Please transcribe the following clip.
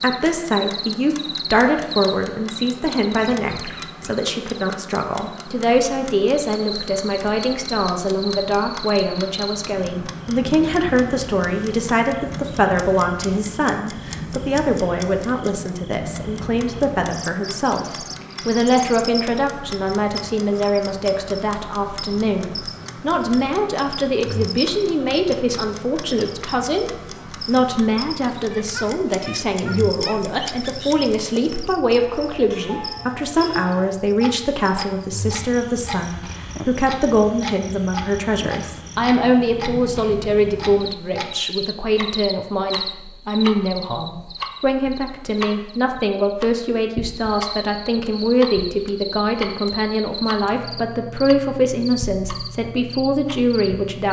At this sight, the youth darted forward and seized the hen by the neck, so that she could not struggle. To those ideas I looked as my guiding stars along the dark way on which I was going. When the king had heard the story, he decided that the feather belonged to his son, but the other boy would not listen to this, and claimed the feather for himself. With a letter of introduction, I might have seen Miserrimus Dexter that afternoon. Not mad after the exhibition he made of his unfortunate cousin? Not mad after the song that he sang in your honor, and the falling asleep by way of conclusion? After some hours they reached the castle of the sister of the sun, who kept the golden hens among her treasures. I am only a poor solitary deformed wretch, with a quaint turn of mind. I mean no harm. Bring him back to me. Nothing will persuade you stars that I think him worthy to be the guide and companion of my life, but the proof of his innocence, set before the jury which